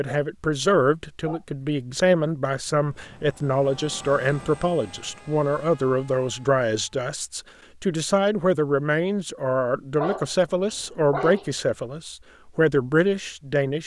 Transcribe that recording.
have it preserved till it could be examined by some ethnologist or anthropologist, one or other of those dry as dusts, to decide whether remains are Dolichocephalus or Brachycephalus, whether British, Danish,